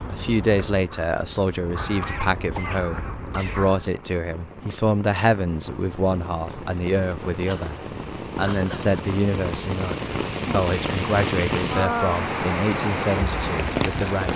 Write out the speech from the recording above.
A few days later, a soldier received a packet from home and brought it to him. He formed the heavens with one half and the earth with the other, and then set the University College and graduated therefrom in 1872 with the rank